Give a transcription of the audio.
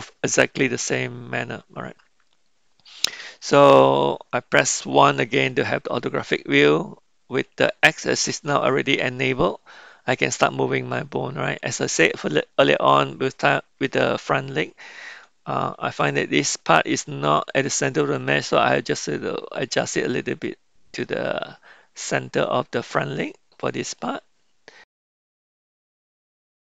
exactly the same manner. All right. So I press 1 again to have the orthographic view. With the x-axis now already enabled, I can start moving my bone, right? As I said earlier on with the front leg, I find that this part is not at the center of the mesh, so I just adjust it a little bit to the center of the front leg for this part.